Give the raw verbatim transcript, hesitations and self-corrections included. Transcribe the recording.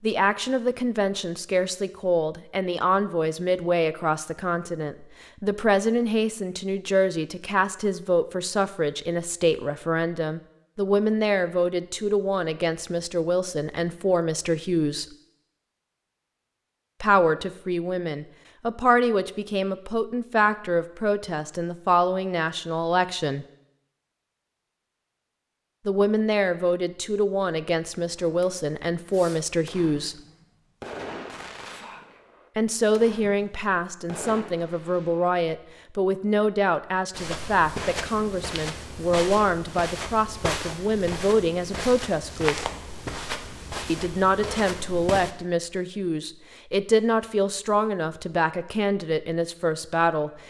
The action of the convention scarcely cold, and the envoys midway across the continent, the president hastened to New Jersey to cast his vote for suffrage in a state referendum. The women there voted two to one against Mister Wilson and for Mister Hughes. Power to Free Women, a party which became a potent factor of protest in the following national election. The women there voted two to one against Mister Wilson and for Mister Hughes. And so the hearing passed in something of a verbal riot, but with no doubt as to the fact that congressmen were alarmed by the prospect of women voting as a protest group. He did not attempt to elect Mister Hughes. It did not feel strong enough to back a candidate in its first battle,